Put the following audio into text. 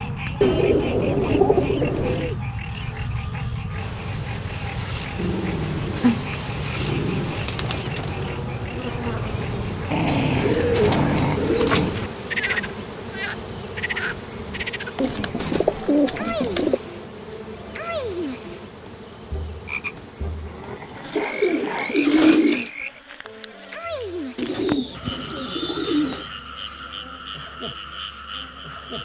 (no speech)